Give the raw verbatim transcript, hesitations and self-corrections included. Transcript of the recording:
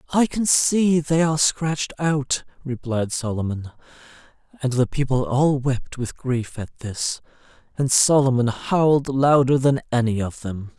"I can see they are scratched out," replied Solomon. And the people all wept with grief at this, and Solomon howled louder than any of them.